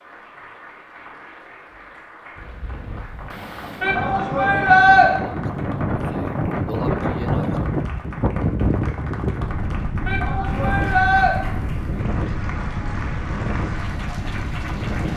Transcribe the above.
(no speech)